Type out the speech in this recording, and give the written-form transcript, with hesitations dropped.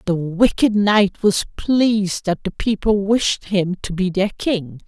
The wicked knight was pleased that the people wished him to be their king.